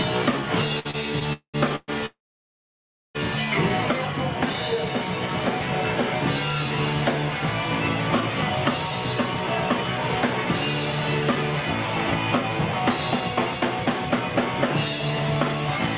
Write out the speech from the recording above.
(no speech)